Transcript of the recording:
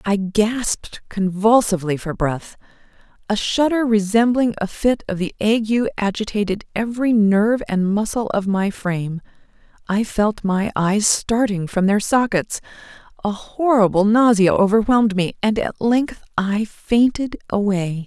I gasped convulsively for breath. A shudder resembling a fit of the ague agitated every nerve and muscle of my frame. I felt my eyes starting from their sockets. A horrible nausea overwhelmed me, and at length I fainted away.